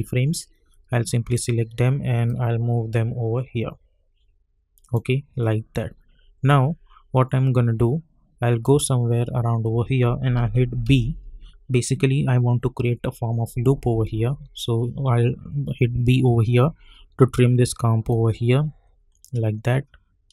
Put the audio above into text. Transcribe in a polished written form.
frames, I'll simply select them and I'll move them over here. Okay, like that. Now what I'm gonna do, I'll go somewhere around over here and I'll hit B. Basically I want to create a form of loop over here, so I'll hit B over here to trim this comp over here like that.